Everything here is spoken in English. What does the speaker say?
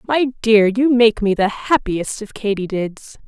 My dear, you make me the happiest of katydids.